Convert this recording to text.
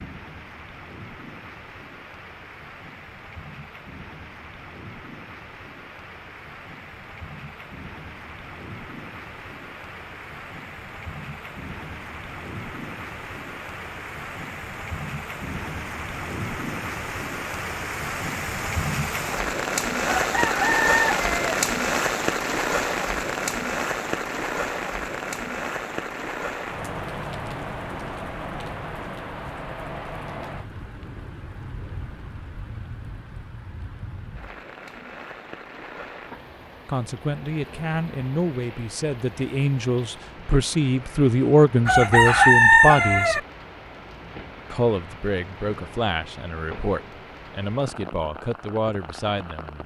Consequently, it can in no way be said that the angels perceive through the organs of their assumed bodies. The hull of the brig broke a flash and a report, and a musket ball cut the water beside them